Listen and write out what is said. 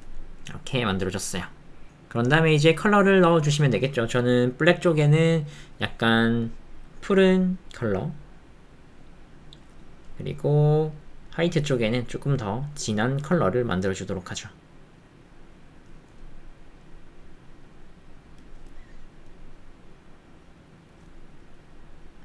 이렇게 만들어졌어요. 그런 다음에 이제 컬러를 넣어주시면 되겠죠. 저는 블랙 쪽에는 약간 푸른 컬러, 그리고 화이트 쪽에는 조금 더 진한 컬러를 만들어 주도록 하죠.